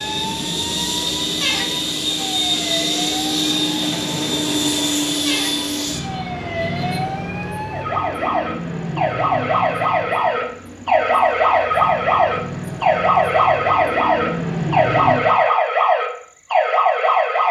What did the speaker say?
(no speech)